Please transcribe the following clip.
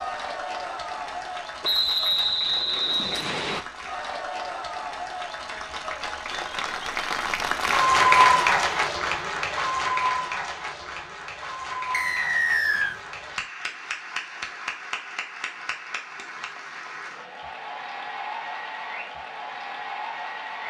(no speech)